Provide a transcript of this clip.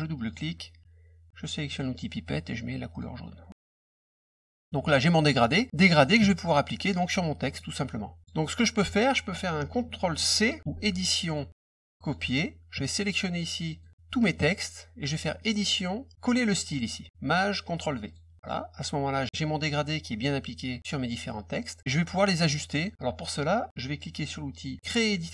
Je double-clique, je sélectionne l'outil pipette et je mets la couleur jaune. Donc là, j'ai mon dégradé que je vais pouvoir appliquer donc sur mon texte tout simplement. Donc ce que je peux faire un CTRL-C ou édition, copier. Je vais sélectionner ici tous mes textes et je vais faire édition, coller le style ici. Maj, CTRL-V. Voilà, à ce moment-là, j'ai mon dégradé qui est bien appliqué sur mes différents textes. Je vais pouvoir les ajuster. Alors pour cela, je vais cliquer sur l'outil Créer, éditer